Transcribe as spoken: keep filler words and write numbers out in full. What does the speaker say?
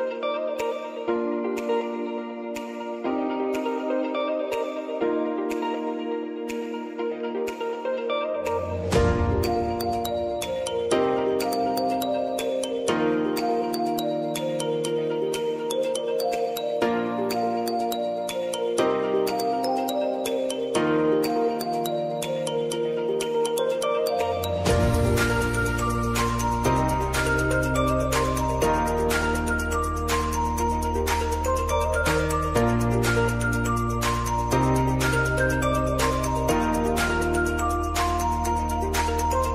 (no speech)